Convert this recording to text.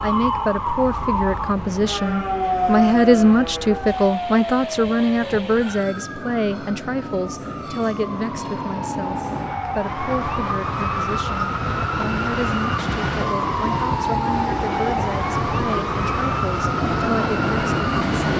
I make but a poor figure at composition. My head is much too fickle. My thoughts are running after birds' eggs, play, and trifles, till I get vexed with myself. But a poor figure at composition. My head is much too fickle. My thoughts are running after birds' eggs, play, and trifles, till I get vexed with myself.